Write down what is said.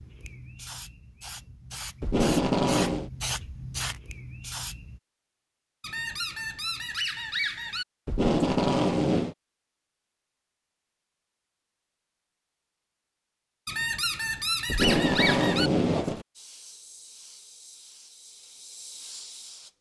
(no speech)